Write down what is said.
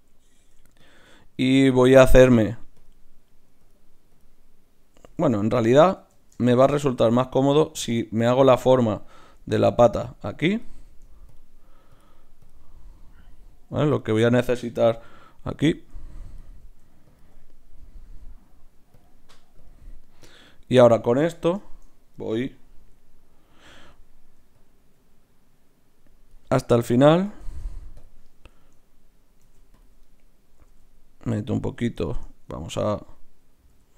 Y voy a hacerme... Bueno, en realidad me va a resultar más cómodo si me hago la forma de la pata aquí. ¿Vale? Lo que voy a necesitar aquí. Y ahora con esto voy hasta el final. Meto un poquito. Vamos a